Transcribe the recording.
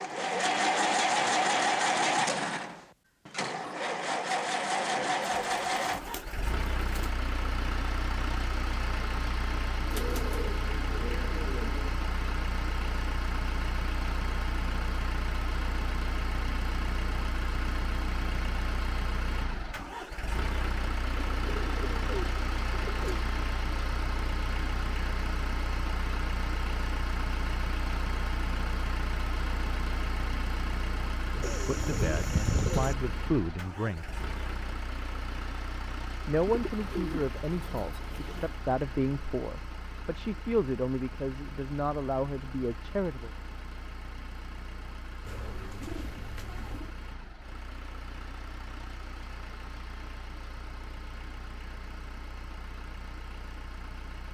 Put to bed and supplied with food and drink. No one can accuse her of any fault except that of being poor, but she feels it only because it does not allow her to be as charitable.